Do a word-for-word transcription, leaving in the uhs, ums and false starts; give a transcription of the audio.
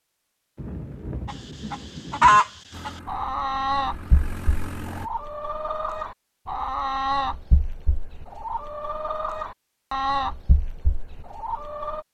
(no speech)